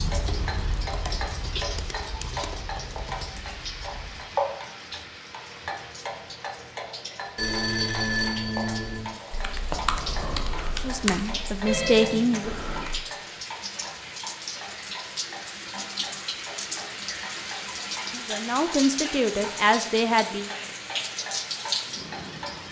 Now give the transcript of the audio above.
This man of mistaking. Were now constituted as they had been.